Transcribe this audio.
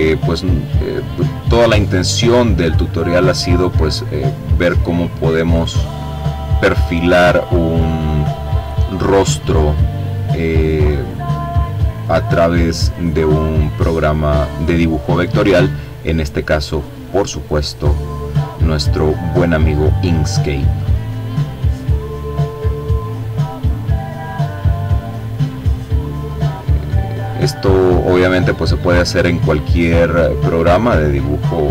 Pues toda la intención del tutorial ha sido pues ver cómo podemos perfilar un rostro a través de un programa de dibujo vectorial, en este caso por supuesto nuestro buen amigo Inkscape. Esto obviamente pues se puede hacer en cualquier programa de dibujo